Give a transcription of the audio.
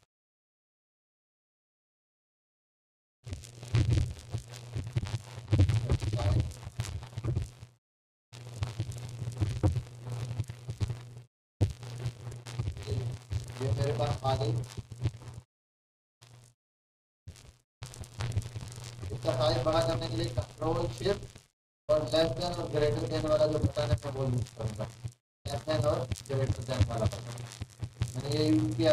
ये मेरे पास आ गई। इसका साइज बड़ा करने के लिए कंट्रोल शिफ्ट और लेस देन और ग्रेटर देन वाला जो बटन है मैं वो यूज करूंगा। लेस देन और ग्रेटर देन वाला बटन मैंने ये यूज किया।